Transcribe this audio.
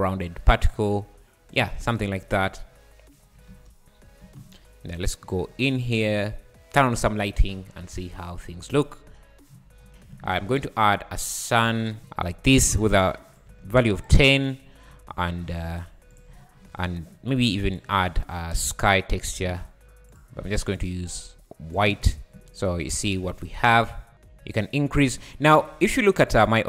rounded particle, yeah, something like that. Now let's go in here, turn on some lighting and see how things look. I'm going to add a sun like this with a value of 10 and maybe even add a sky texture. I'm just going to use white. So you see what we have. You can increase. Now if you look at my